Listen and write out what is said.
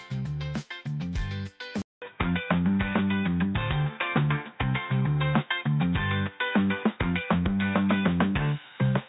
(no speech)